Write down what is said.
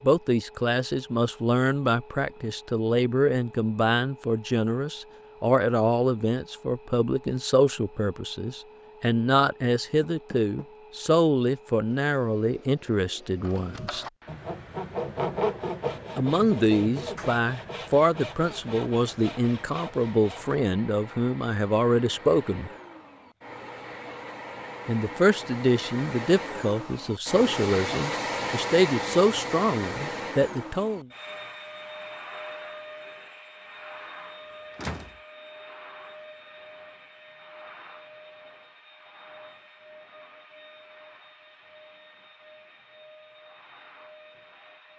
Both these classes must learn by practice to labor and combine for generous, or at all events for public and social purposes, and not, as hitherto, solely for narrowly interested ones. Among these, by far the principal was the incomparable friend of whom I have already spoken. In the first edition, the difficulties of socialism were stated so strongly that the tone